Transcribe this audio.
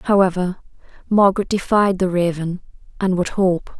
However, Margaret defied the raven and would hope.